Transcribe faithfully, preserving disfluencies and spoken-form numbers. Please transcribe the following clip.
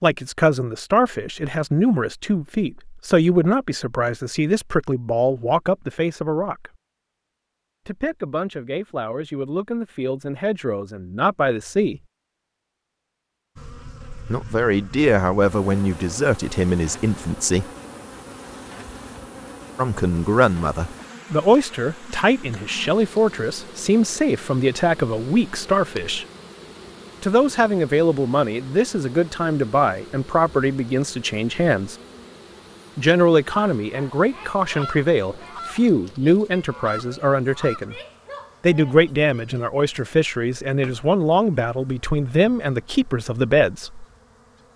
Like its cousin the starfish, it has numerous tube feet, so you would not be surprised to see this prickly ball walk up the face of a rock. To pick a bunch of gay flowers, you would look in the fields and hedgerows and not by the sea. Not very dear, however, when you deserted him in his infancy. Drunken grandmother. The oyster, tight in his shelly fortress, seems safe from the attack of a weak starfish. To those having available money, this is a good time to buy, and property begins to change hands. General economy and great caution prevail. Few new enterprises are undertaken. They do great damage in our oyster fisheries, and it is one long battle between them and the keepers of the beds.